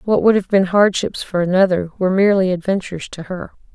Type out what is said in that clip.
What would have been hardships for another were merely adventures to her.